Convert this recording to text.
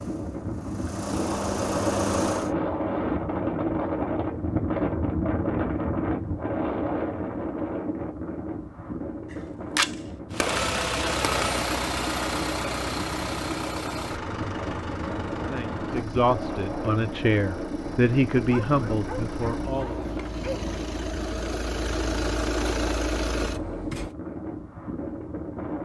Exhausted on a chair, that he could be humbled before all of them.